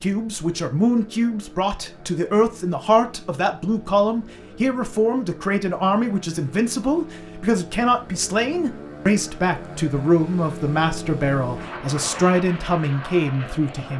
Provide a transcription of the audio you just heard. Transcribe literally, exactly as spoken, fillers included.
Cubes, which are moon cubes brought to the Earth in the heart of that blue column, here reformed to create an army which is invincible because it cannot be slain, raced back to the room of the Master Beryl as a strident humming came through to him.